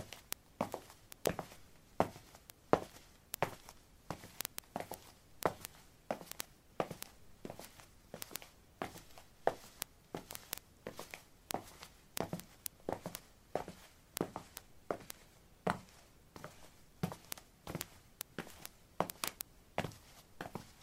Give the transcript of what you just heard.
(no speech)